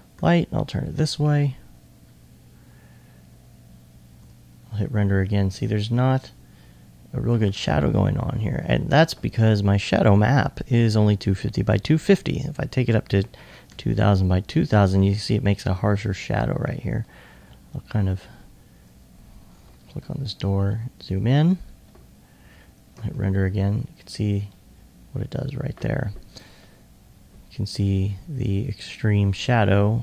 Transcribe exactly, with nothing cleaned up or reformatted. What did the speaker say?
light. I'll turn it this way. I'll hit render again. See, there's not a real good shadow going on here, and that's because my shadow map is only two fifty by two fifty. If I take it up to two thousand by two thousand, you see it makes a harsher shadow right here. I'll kind of click on this door, zoom in, hit render again. You can see what it does right there. You can see the extreme shadow